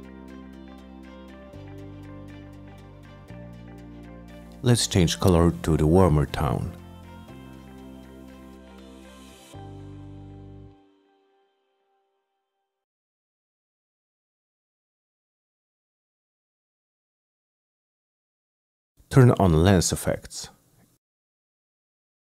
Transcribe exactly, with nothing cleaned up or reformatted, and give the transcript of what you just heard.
Let's change color to the warmer tone. Turn on lens effects.